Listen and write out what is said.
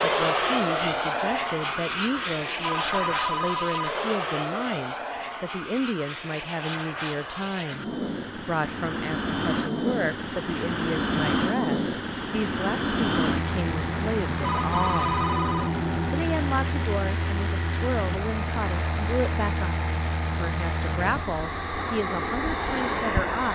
It was he who suggested that negroes be imported to labor in the fields and mines, that the Indians might have an easier time. Brought from Africa to work, that the Indians might rest, these black people became the slaves of all. Then he unlocked a door, and with a swirl the wind caught it and blew it back on us. For in Hester Grapple he is 100 times better off